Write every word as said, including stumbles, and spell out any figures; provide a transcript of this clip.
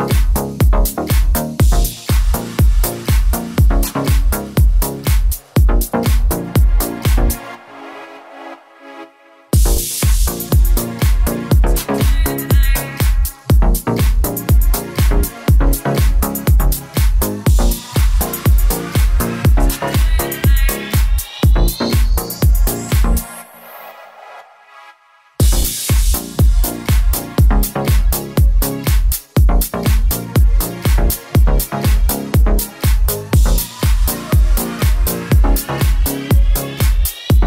(no speech)